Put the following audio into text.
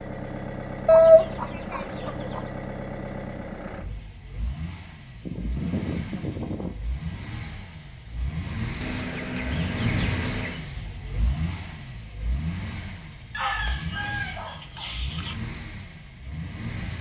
(no speech)